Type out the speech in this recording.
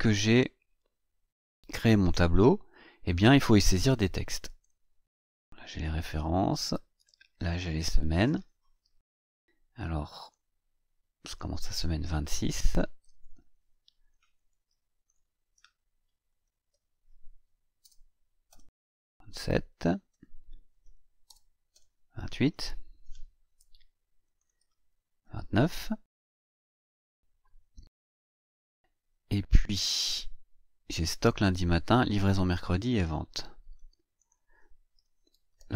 que j'ai créé mon tableau, eh bien il faut y saisir des textes. Là j'ai les références, là j'ai les semaines. Alors, je commence à semaine 26. « 27, 28, 29, et puis j'ai stock lundi matin, livraison mercredi et vente.